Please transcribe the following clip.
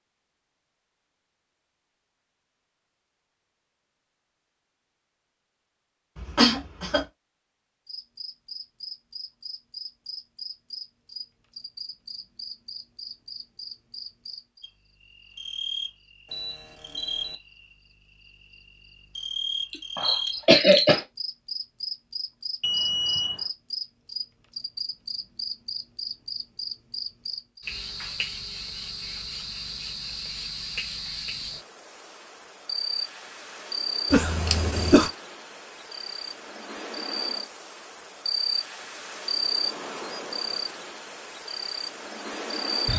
(no speech)